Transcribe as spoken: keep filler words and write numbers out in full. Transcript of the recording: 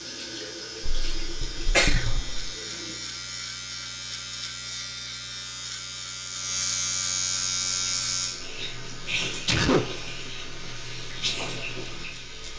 (no speech)